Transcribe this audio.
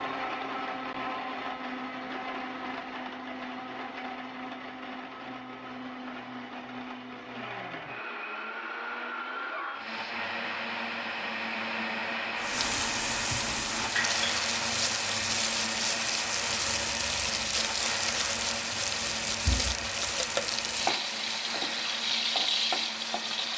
(no speech)